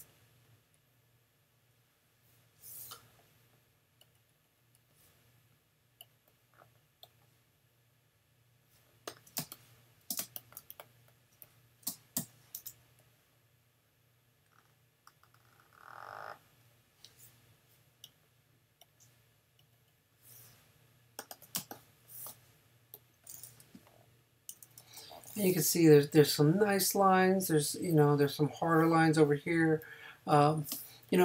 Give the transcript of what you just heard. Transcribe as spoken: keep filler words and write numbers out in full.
You can see there's, there's some nice lines. There's, you know, there's some harder lines over here. Um,